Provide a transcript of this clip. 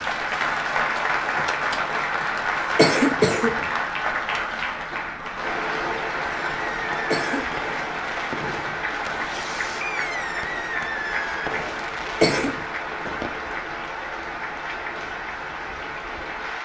(no speech)